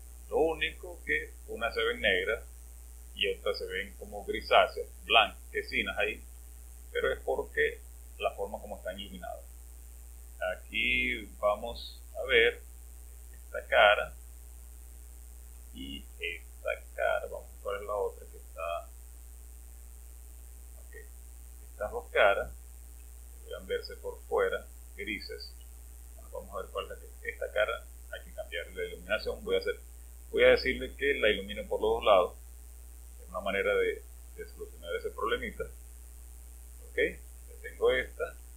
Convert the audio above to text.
Lo único que unas se ven negras y otras se ven como grisáceas, blanquecinas ahí, pero es porque la forma como están iluminadas. Aquí vamos a ver esta cara y esta cara. Vamos a ver la otra que está. Okay. Estas dos caras deberían verse por fuera grises. Vamos a ver cuál es esta cara. Hay que cambiar la iluminación. Voy a decirle que la ilumine por los dos lados. Es una manera de solucionar ese problemita. Ok, ya tengo esta.